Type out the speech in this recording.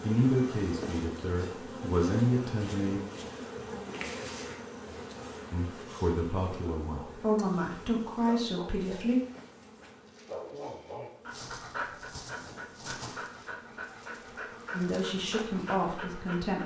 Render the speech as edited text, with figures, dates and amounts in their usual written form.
In either case, if there was any attempt made for the popular one. Oh, Mama, don't cry so pitifully. And though she shook him off with contempt,